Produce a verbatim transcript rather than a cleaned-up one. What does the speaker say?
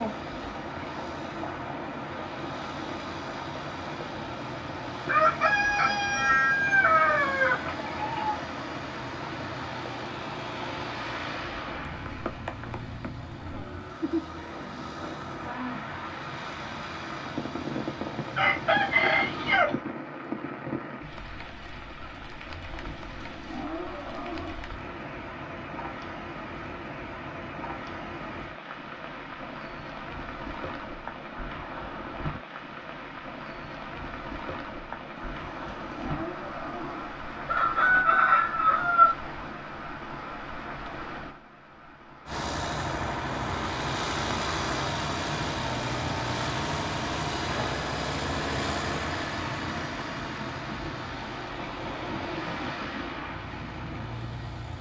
(no speech)